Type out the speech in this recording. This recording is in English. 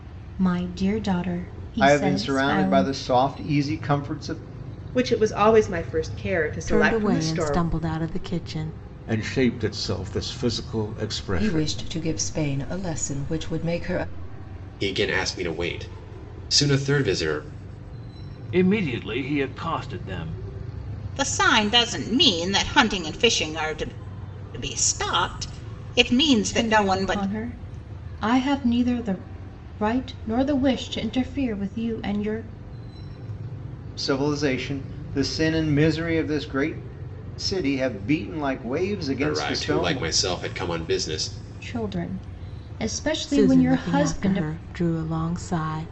My dear daughter, he I have been surrounded by the soft, easy comforts of which it was always my first care to select from the store. And stumbled out of the kitchen. And shaped itself this physical expression. He wished to give Spain a lesson which would make her... He again asked me to wait. Soon a third visitor... Immediately he accosted them. The sign doesn't mean that hunting and fishing are to be stopped. It means that no one but... her. I have neither the right nor the wish to interfere with you and your... civilization. The sin and misery of this great city have beaten like waves against the stone. Who, like myself, had come on business. Children, especially Susan, when your husband drew a long sigh.